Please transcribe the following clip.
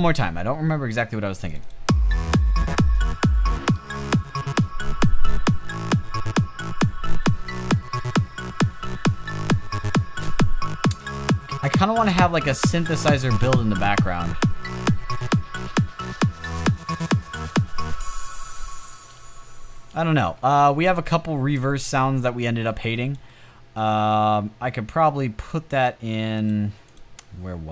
more time. I don't remember exactly what I was thinking. I kind of want to have like a synthesizer build in the background. I don't know. We have a couple reverse sounds that we ended up hating. I could probably put that in... Where was